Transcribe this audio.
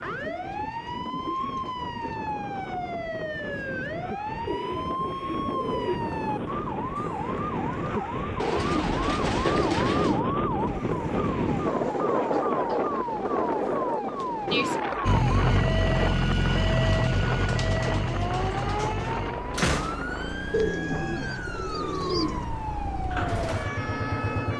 (no speech)